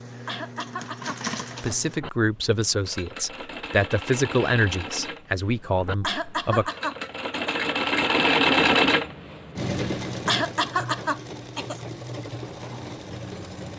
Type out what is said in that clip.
Specific groups of associates that the physical energies, as we call them, of a